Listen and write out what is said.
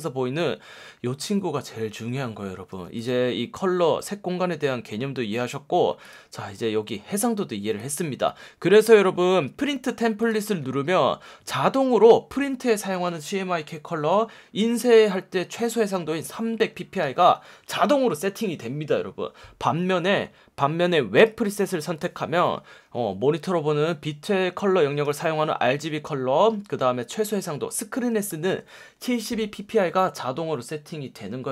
그래서 보이는 이 친구가 제일 중요한 거예요, 여러분. 이제 이 컬러, 색 공간에 대한 개념도 이해하셨고, 자 이제 여기 해상도도 이해를 했습니다. 그래서 여러분 프린트 템플릿을 누르면 자동으로 프린트에 사용하는 CMYK 컬러 인쇄할 때 최소 해상도인 300ppi가 자동으로 세팅이 됩니다, 여러분. 반면에 웹 프리셋을 선택하면 모니터로 보는 비트의 컬러 영역을 사용하는 RGB 컬러, 그 다음에 최소 해상도, 스크린에 쓰는 72ppi가 자동으로 세팅이 되는 거예요.